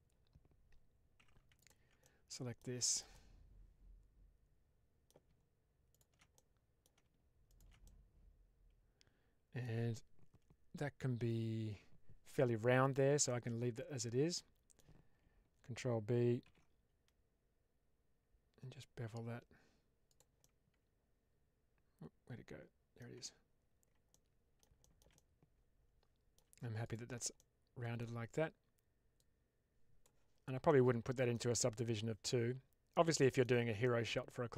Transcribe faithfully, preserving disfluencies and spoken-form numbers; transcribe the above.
select this. And that can be fairly round there, so I can leave that as it is. Control B and just bevel that. Oh, where'd it go? There it is. I'm happy that that's rounded like that. And I probably wouldn't put that into a subdivision of two. Obviously, if you're doing a hero shot for a